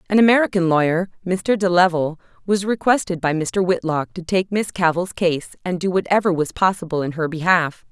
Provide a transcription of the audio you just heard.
An American lawyer, Mr. DeLevel, was requested by Mr. Whitlock to take Miss Cavell's case and do whatever was possible in her behalf.